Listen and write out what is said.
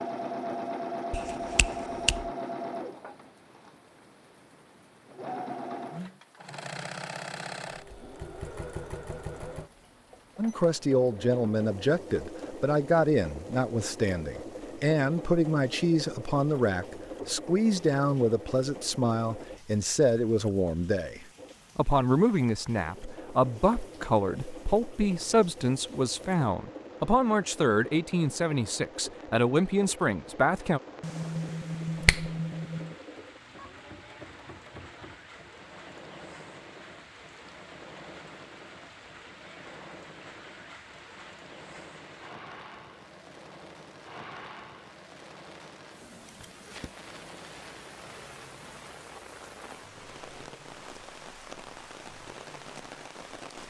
One crusty old gentleman objected, but I got in, notwithstanding, and, putting my cheese upon the rack, squeezed down with a pleasant smile and said it was a warm day. Upon removing this nap, a buff-colored, pulpy substance was found. Upon March 3, 1876, at Olympian Springs, Bath County.